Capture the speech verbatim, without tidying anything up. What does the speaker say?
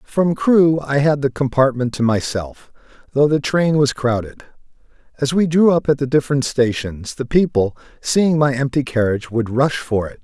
From crew, I had the compartment to myself, though the train was crowded. As we drew up at the different stations, the people, seeing my empty carriage, would rush for it,